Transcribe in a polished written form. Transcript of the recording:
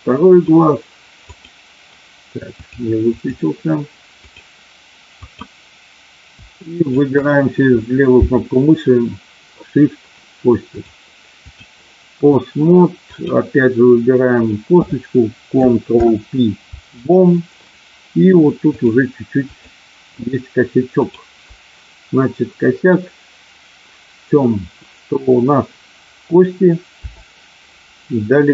Второй глаз. Так, не высветился. И выбираем через левую кнопку мыши Shift кости. Post опять же выбираем косточку Ctrl-P, бом. И вот тут уже чуть-чуть есть косячок. Значит, косяк в том, что у нас кости дали